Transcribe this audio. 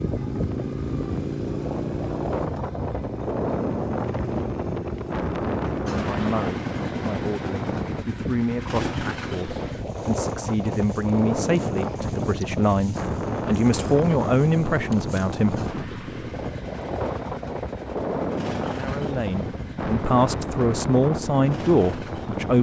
I know, my orderly, who threw me across a pack-horse, and succeeded in bringing me safely to the British lines, and you must form your own impressions about him. Narrow lane, and passed through a small side door, which